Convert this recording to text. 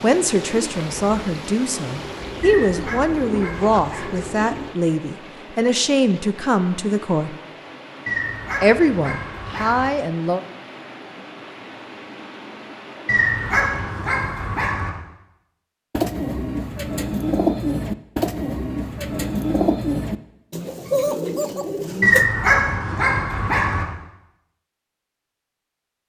When Sir Tristram saw her do so, he was wonderly wroth with that lady, and ashamed to come to the court. Everyone, high and low,